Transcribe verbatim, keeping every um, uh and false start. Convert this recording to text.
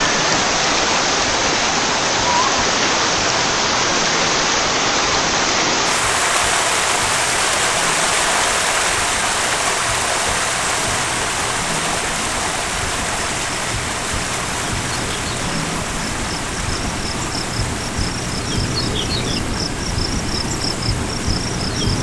(no speech)